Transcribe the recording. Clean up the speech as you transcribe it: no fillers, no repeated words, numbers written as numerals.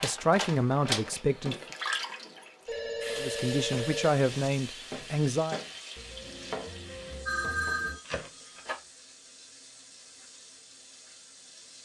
a striking amount of expectant this condition, which I have named anxiety.